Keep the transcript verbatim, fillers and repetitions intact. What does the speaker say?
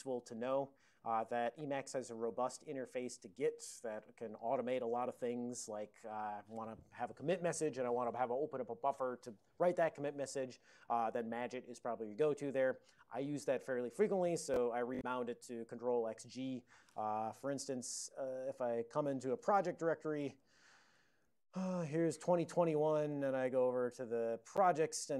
to know uh, that Emacs has a robust interface to Git that can automate a lot of things, like uh, I want to have a commit message and I want to have a, open up a buffer to write that commit message, uh, then Magit is probably your go-to there. I use that fairly frequently, so I remount it to Control X G. Uh, for instance, uh, if I come into a project directory, Uh, here's twenty twenty-one, and I go over to the projects and